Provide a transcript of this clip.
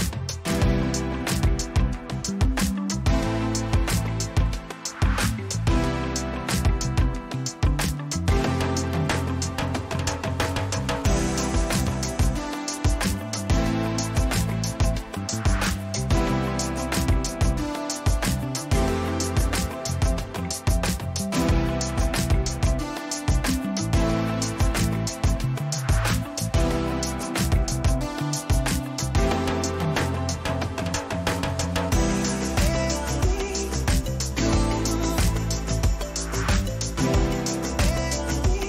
(no speech)